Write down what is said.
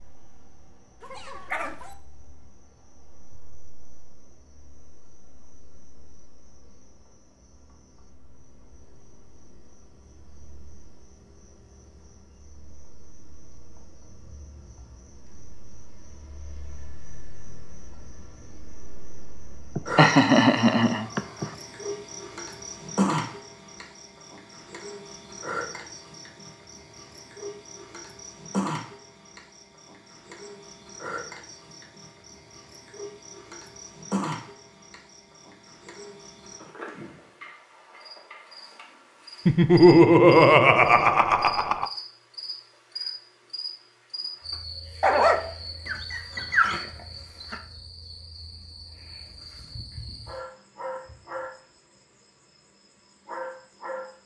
(no speech)